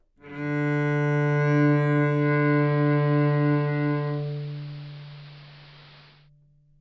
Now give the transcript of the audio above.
(no speech)